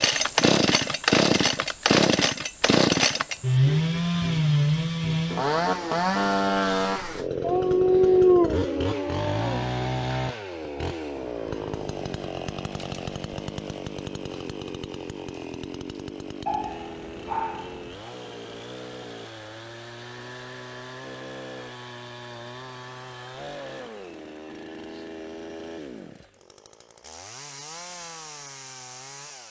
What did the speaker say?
(no speech)